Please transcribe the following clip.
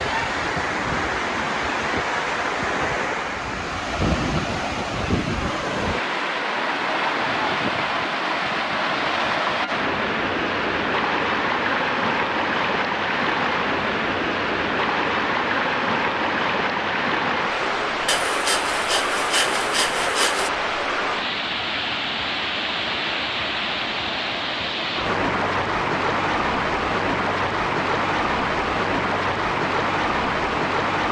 (no speech)